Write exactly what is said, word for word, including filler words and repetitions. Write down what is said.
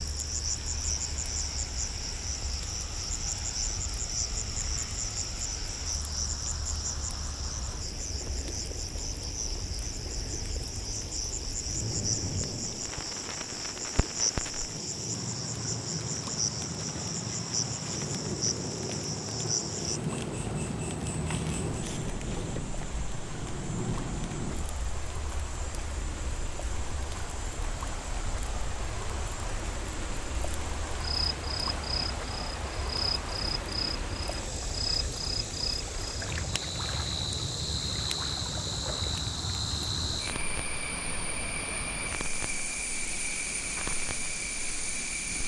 (no speech)